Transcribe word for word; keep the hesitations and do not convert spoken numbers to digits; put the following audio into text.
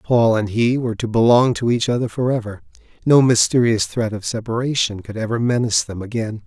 Paul and he were to belong to each other forever. No mysterious threat of separation could ever menace them again.